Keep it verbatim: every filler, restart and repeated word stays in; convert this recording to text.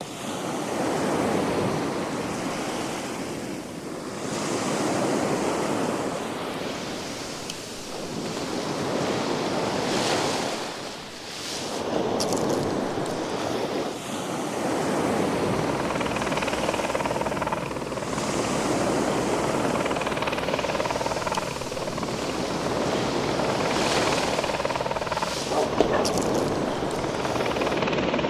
(no speech)